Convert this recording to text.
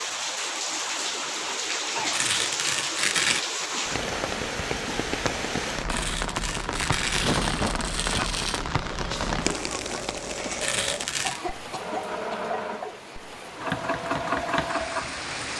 (no speech)